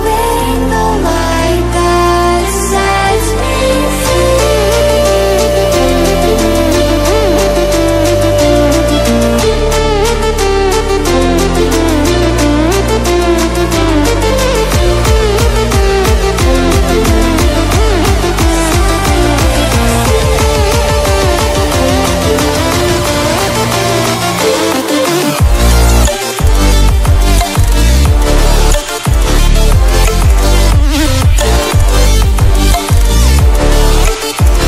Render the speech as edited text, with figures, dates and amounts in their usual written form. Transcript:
(no speech)